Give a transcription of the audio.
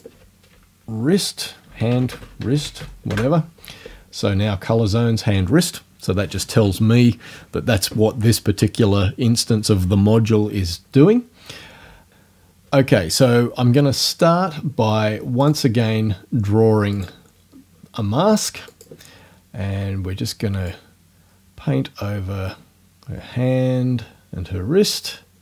wrist, hand, wrist, whatever. So now color zones, hand, wrist. So that just tells me that that's what this particular instance of the module is doing. Okay, so I'm going to start by once again drawing a mask, and we're just going to paint over her hand and her wrist,